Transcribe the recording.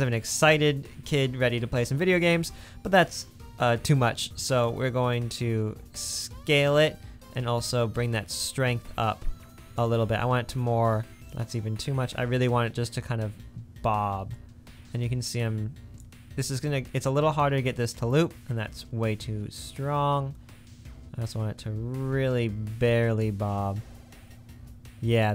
I'm an excited kid ready to play some video games, but that's too much. So we're going to scale it and also bring that strength up a little bit. I want it to more, that's even too much. I really want it just to kind of bob. And you can see it's a little harder to get this to loop, and that's way too strong. I also want it to really barely bob. Yeah,